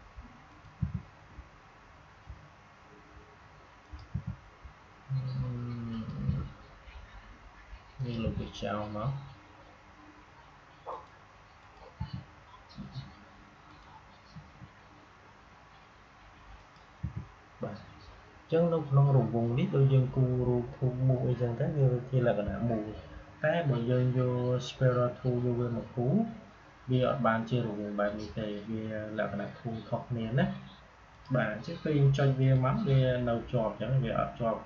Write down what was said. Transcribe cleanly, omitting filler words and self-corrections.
Ini lebih jauh mah. Chân nó rùng vùng biết đôi dân cu mù ấy chẳng thế như thì là cái nào mù cái bởi dân vô spera thu vô về một cú vì ở bàn chia rùng vùng bài mình thì là cái nào thu thọc nền á bạn trước khi cho về mắm về đầu trọt chẳng về ở trọt